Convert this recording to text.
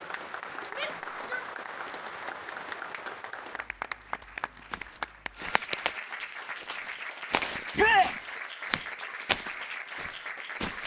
(no speech)